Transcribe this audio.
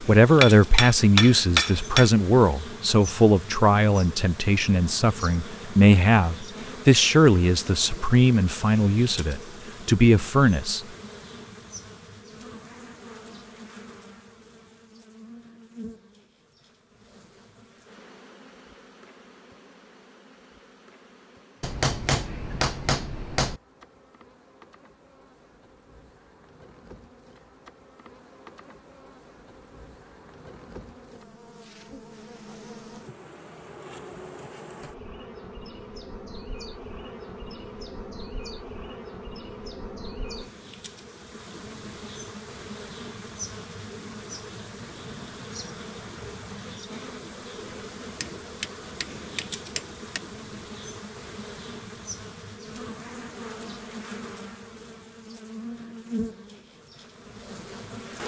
Whatever other passing uses this present world, so full of trial and temptation and suffering, may have, this surely is the supreme and final use of it, to be a furnace.